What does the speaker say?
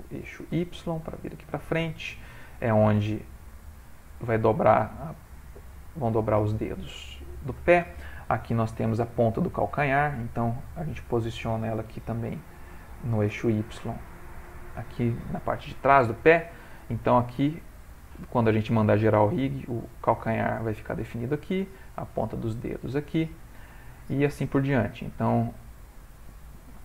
eixo Y para vir aqui para frente. É onde vão dobrar os dedos do pé. Aqui nós temos a ponta do calcanhar, então a gente posiciona ela aqui também no eixo Y, aqui na parte de trás do pé. Então aqui, quando a gente mandar girar o rig, o calcanhar vai ficar definido aqui, a ponta dos dedos aqui, e assim por diante. Então,